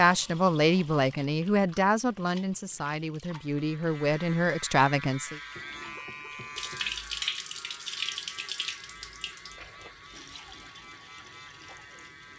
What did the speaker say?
fashionable Lady Blakeney, who had dazzled London society with her beauty, her wit, and her extravagancy.